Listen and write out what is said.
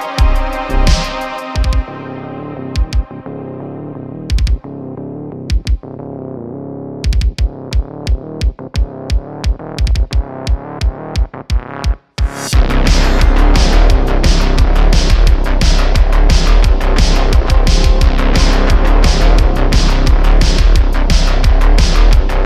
(no speech)